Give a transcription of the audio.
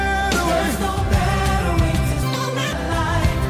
(no speech)